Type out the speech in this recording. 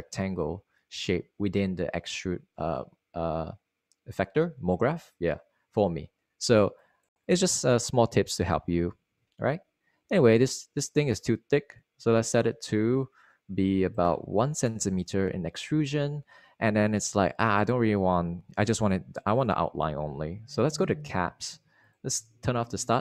rectangle shape within the extrude effector, MoGraph, for me. So it's just small tips to help you, right? Anyway, this thing is too thick, so let's set it to be about 1 centimeter in extrusion. And then it's like, I don't really want, I want the outline only. So let's go to caps. Let's turn off the start